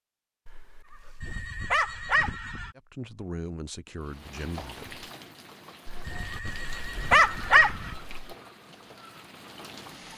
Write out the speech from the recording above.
Stepped into the room and secured the gym bag.